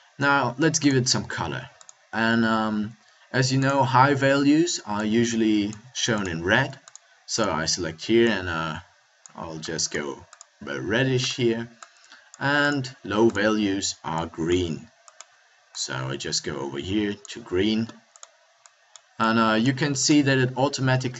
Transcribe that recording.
Now let's give it some color, and as you know, high values are usually shown in red, so I select here and I'll just go reddish here, and low values are green, so I just go over here to green, and you can see that it automatically